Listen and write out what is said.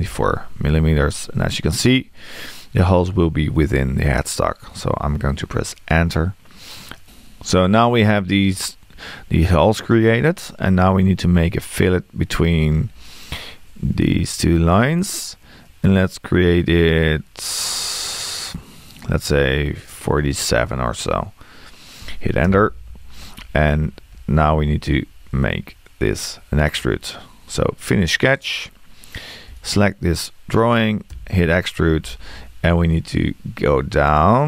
4 millimeters, and as you can see, the holes will be within the headstock. So I'm going to press enter. So now we have these holes created, and now we need to make a fillet between these two lines, and let's create it, let's say 47 or so. Hit enter, and now we need to make this an extrude. So finish sketch, select this drawing, hit extrude, and we need to go down